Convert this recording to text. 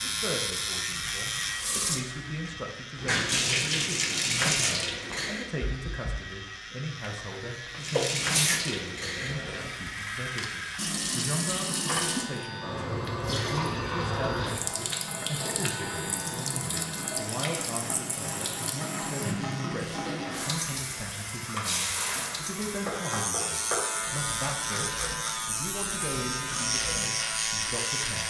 Further according to the police would be instructed to register the resistance in their house and to take into custody any householder attempting to interfere with them in the execution of their business. The gendarmes of the station household were needed to establish and to also the wild party of conduct was not necessarily being arrested and unpunished actions of living. Because they don't have anything. Not that bit. If you want to go in and see the place, you've got to pay.